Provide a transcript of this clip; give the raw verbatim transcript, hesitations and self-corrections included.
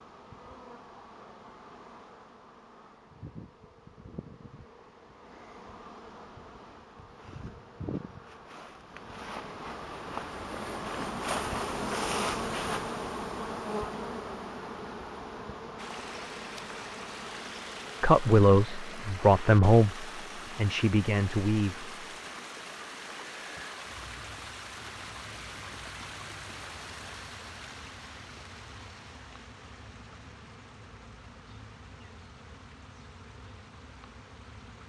Cut willows, brought them home, and she began to weave.